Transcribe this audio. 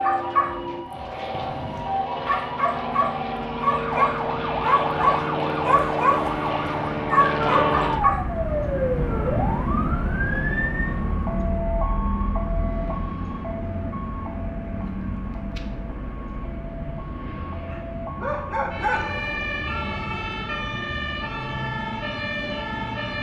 (no speech)